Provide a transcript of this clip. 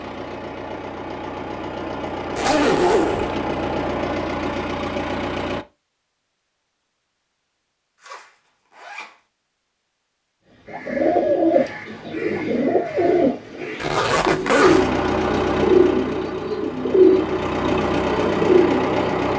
(no speech)